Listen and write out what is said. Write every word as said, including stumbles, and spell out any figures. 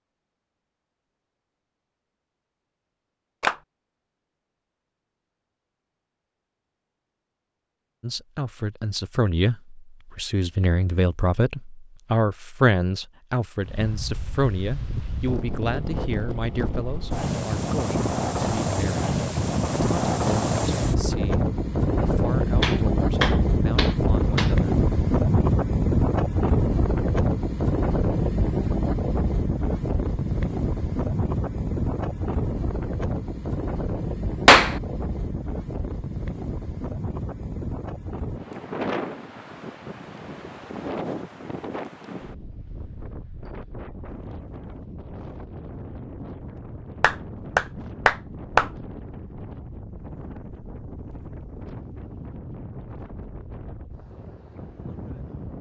Alfred and Sophronia, pursues Veneering the Veiled Prophet. Our friends, Alfred and Sophronia, you will be glad to hear, my dear fellows, are going to be married. Taunt out to sea, far outdoors, bound upon one another.